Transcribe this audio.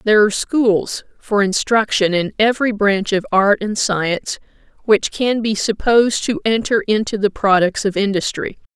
There are schools for instruction in every branch of art and science which can be supposed to enter into the products of industry.